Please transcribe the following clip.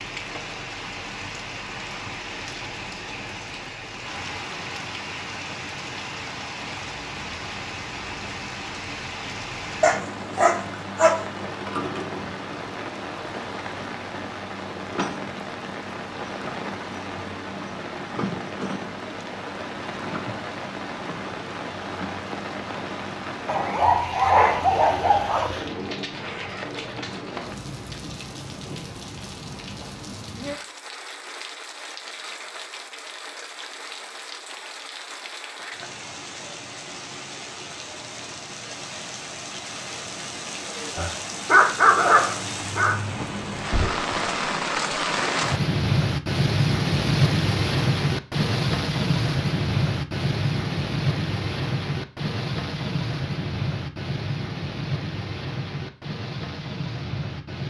(no speech)